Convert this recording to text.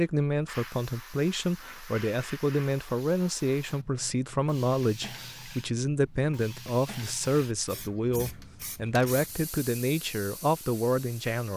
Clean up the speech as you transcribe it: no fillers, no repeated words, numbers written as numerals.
demand for contemplation or the ethical demand for renunciation proceed from a knowledge which is independent of the service of the will and directed to the nature of the world in general.